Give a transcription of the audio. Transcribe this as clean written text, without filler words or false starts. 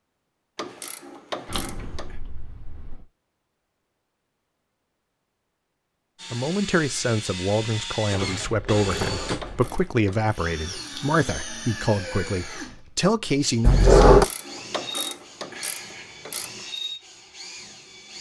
A momentary sense of Waldron's calamity swept over him, but quickly evaporated. "Martha," he called quickly, "tell Casey not to..."